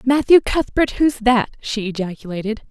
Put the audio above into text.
"Matthew Cuthbert, who's that?" she ejaculated.